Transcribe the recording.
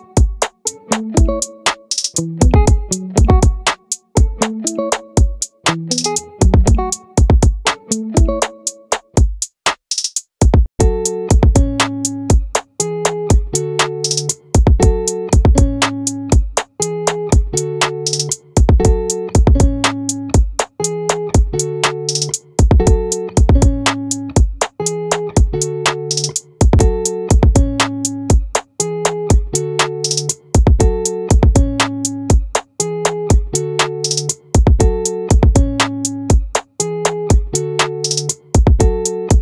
(no speech)